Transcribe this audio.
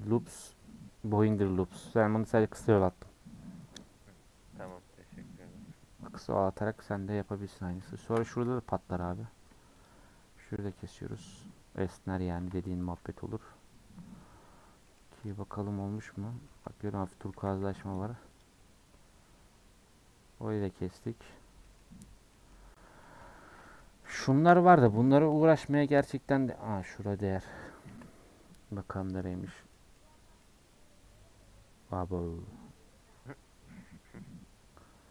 Loops, Bohinger Loops. Ben bunu sadece kısa yol attım. Tamam, teşekkür ederim. Kısa yol atarak sen de yapabilirsin aynısı. Sonra şurada da patlar abi. Şurada kesiyoruz. Esner yani dediğin muhabbet olur. Ki bakalım olmuş mu? Bakıyorum hafif turkuazlaşma var. Orayı da kestik. Şunlar var da bunlara uğraşmaya gerçekten de... şurada değer. Bakalım nereymiş. Bubble.